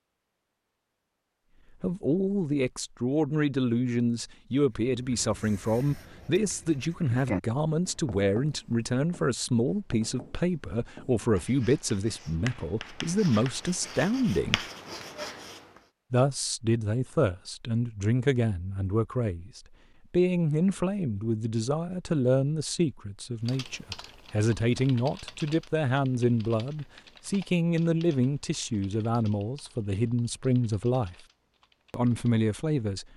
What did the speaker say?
Of all the extraordinary delusions you appear to be suffering from, this that you can have garments to wear in return for a small piece of paper or for a few bits of this metal is the most astounding. Thus did they thirst and drink again and were crazed, being inflamed with the desire to learn the secrets of nature, hesitating not to dip their hands in blood, seeking in the living tissues of animals for the hidden springs of life. Unfamiliar flavours